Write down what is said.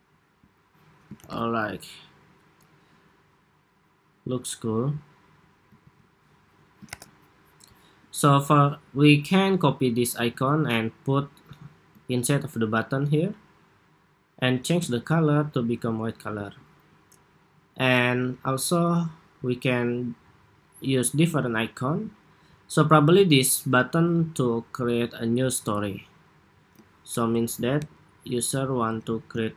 Alright, looks cool. So we can copy this icon and put inside of the button here and change the color to become white color. And also we can use different icon. So probably this button to create a new story. So means that user want to create